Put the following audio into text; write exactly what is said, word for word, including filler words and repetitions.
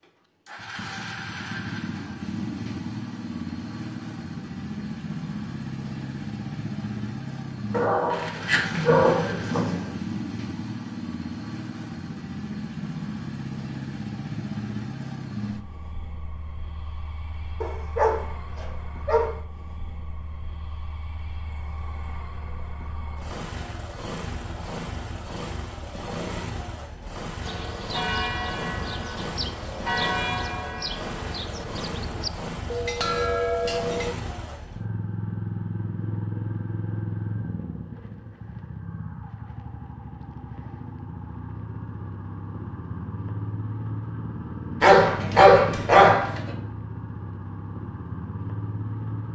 (no speech)